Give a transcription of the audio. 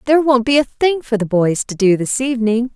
There won't be a thing for the boys to do this evening.